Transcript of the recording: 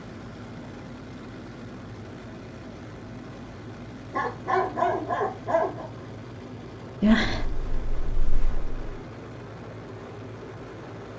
Yeah.